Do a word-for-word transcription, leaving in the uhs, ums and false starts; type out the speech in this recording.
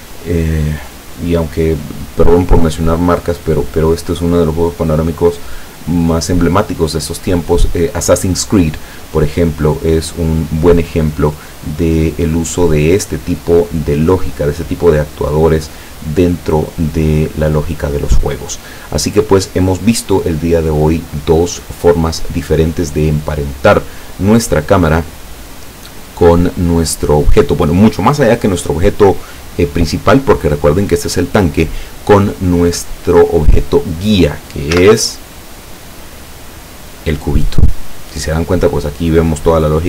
eh, y aunque, perdón por mencionar marcas, pero, pero este es uno de los juegos panorámicos más emblemáticos de estos tiempos. eh, Assassin's Creed, por ejemplo, es un buen ejemplo de el uso de este tipo de lógica, de este tipo de actuadores dentro de la lógica de los juegos. Así que pues hemos visto el día de hoy dos formas diferentes de emparentar nuestra cámara con nuestro objeto, bueno, mucho más allá que nuestro objeto eh, principal, porque recuerden que este es el tanque, con nuestro objeto guía, que es el cubito. Si se dan cuenta, pues aquí vemos toda la lógica